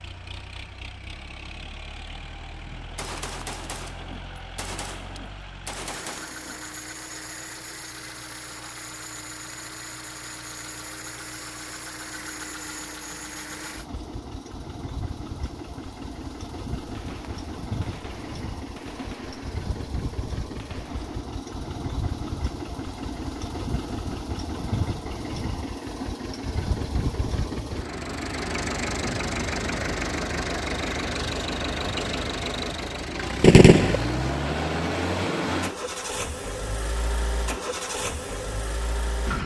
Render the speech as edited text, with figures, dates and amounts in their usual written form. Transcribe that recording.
(no speech)